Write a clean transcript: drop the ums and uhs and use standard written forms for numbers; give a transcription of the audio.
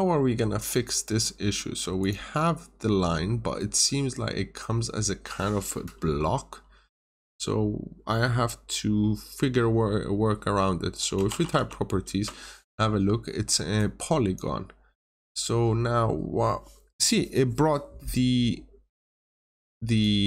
How are we gonna fix this issue? So we have the line, but it seems like it comes as a kind of a block. So I have to work around it. So if we type properties, have a look, it's a polygon. So now, wow, see, it brought the